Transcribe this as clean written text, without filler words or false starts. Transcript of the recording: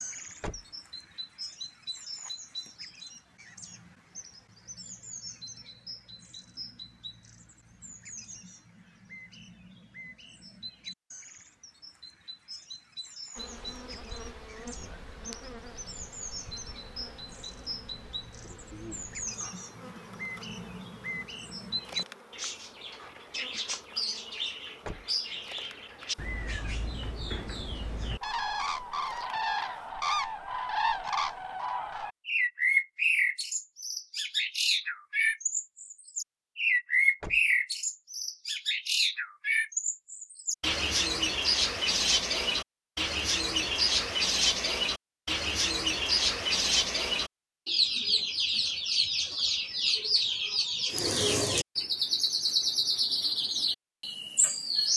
(no speech)